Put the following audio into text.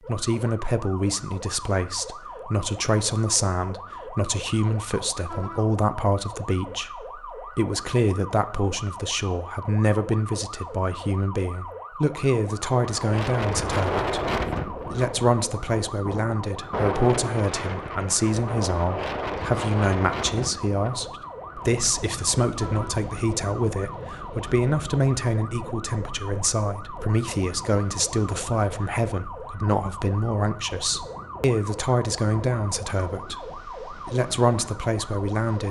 Not even a pebble recently displaced, not a trace on the sand, not a human footstep on all that part of the beach. It was clear that that portion of the shore had never been visited by a human being. "Look here, the tide is going down," said Herbert. "Let's run to the place where we landed." A reporter heard him, and seizing his arm, "Have you no matches?" he asked. This, if the smoke did not take the heat out with it, would be enough to maintain an equal temperature inside. Prometheus, going to steal the fire from heaven, could not have been more anxious. "Here, the tide is going down," said Herbert. "Let's run to the place where we landed."